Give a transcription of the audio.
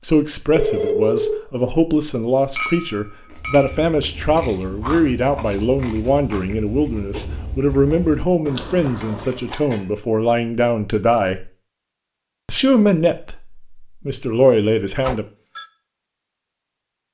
So expressive it was of a hopeless and lost creature that a famished traveler, wearied out by lonely wandering in a wilderness, would have remembered home and friends in such a tone before lying down to die. "Monsieur Manette!" Mr. Lorry laid his hand up.